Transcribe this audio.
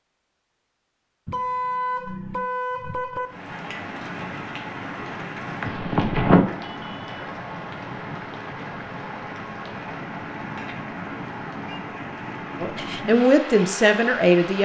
And with them 7 or 8 of the